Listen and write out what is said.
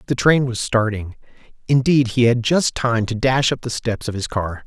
The train was starting. Indeed, he had just time to dash up the steps of his car.